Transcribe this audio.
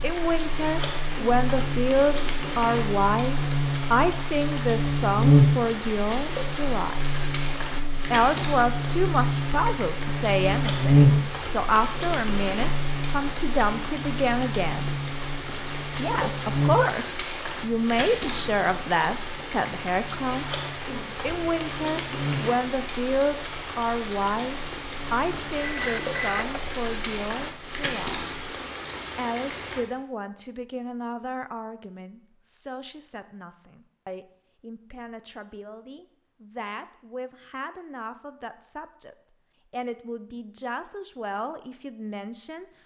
In winter, when the fields are white, I sing this song for your delight. Alice was too much puzzled to say anything, so after a minute, Humpty Dumpty began again. Yes, of course, you may be sure of that, said the Hare Crow. In winter, when the fields are white, I sing this song for your delight. Alice didn't want to begin another argument, so she said nothing. By impenetrability, that we've had enough of that subject, and it would be just as well if you'd mention